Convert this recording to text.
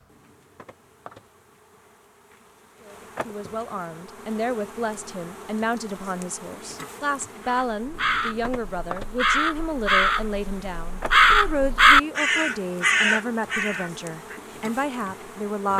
He was well armed, and therewith blessed him, and mounted upon his horse. Last Balan, the younger brother, withdrew him a little, and laid him down. They rode 3 or 4 days, and never met with adventure, and by hap they were lodged